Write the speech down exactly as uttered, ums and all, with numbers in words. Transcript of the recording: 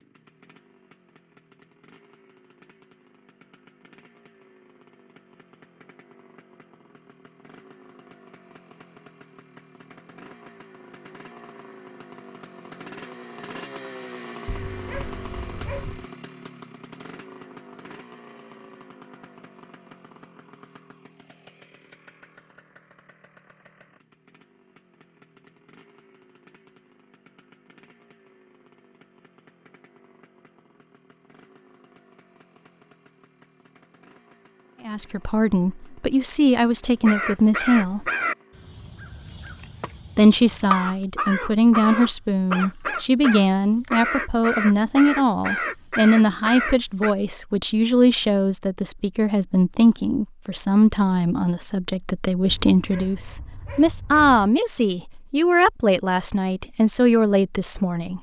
I ask your pardon, but you see I was taking it with Miss Hale." Then she sighed, and putting down her spoon, she began, apropos of nothing at all, and in the high-pitched voice which usually shows that the speaker has been thinking for some time on the subject that they wish to introduce. Miss Ah, Missy, you were up late last night, and so you're late this morning.